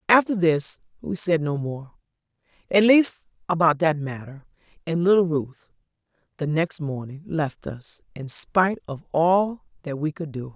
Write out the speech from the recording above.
After this, we said no more, at least about that matter, and little Ruth, the next morning, left us in spite of all that we could do.